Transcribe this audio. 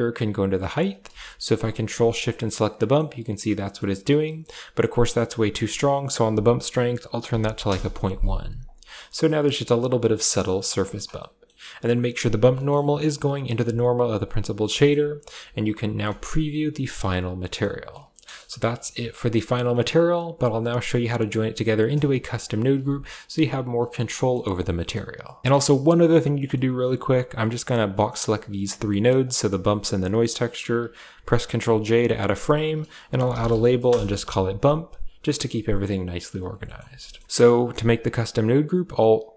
can go into the height. So if I Control Shift and select the bump, you can see that's what it's doing. But of course that's way too strong. So on the bump strength, I'll turn that to like a 0.1. So now there's just a little bit of subtle surface bump. And then make sure the bump normal is going into the normal of the principled shader. And you can now preview the final material. So that's it for the final material, but I'll now show you how to join it together into a custom node group so you have more control over the material. And also one other thing you could do really quick, I'm just gonna box select these 3 nodes, so the bumps and the noise texture, press Ctrl J to add a frame, and I'll add a label and just call it bump, just to keep everything nicely organized. So to make the custom node group, I'll